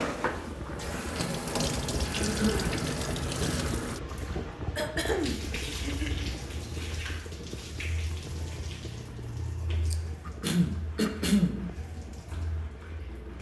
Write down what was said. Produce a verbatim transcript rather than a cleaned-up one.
(no speech)